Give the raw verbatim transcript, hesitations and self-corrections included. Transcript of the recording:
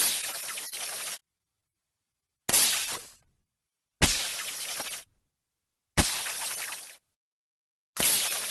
(no speech)